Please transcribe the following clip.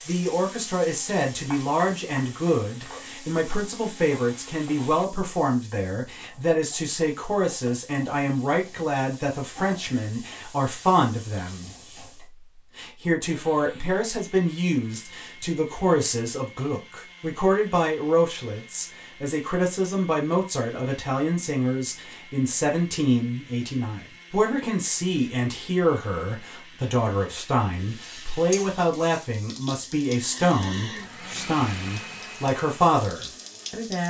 The orchestra is said to be large and good, and my principal favorites can be well performed there, that is to say choruses, and I am right glad that the Frenchmen are fond of them. Heretofore Paris has been used to the choruses of Gluck, recorded by Rochlitz as a criticism by Mozart of Italian singers in 1789. Whoever can see and hear her, the daughter of Stein, play without laughing must be a stone, Stein, like her father.